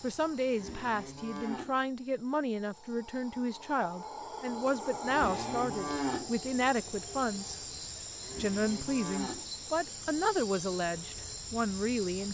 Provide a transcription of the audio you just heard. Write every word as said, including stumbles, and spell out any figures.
For some days past he had been trying to get money enough to return to his child, and was but now started, with inadequate funds, which are unpleasing. But another was alleged, one really and